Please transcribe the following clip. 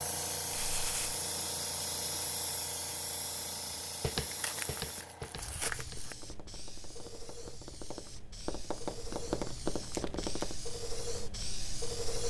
(no speech)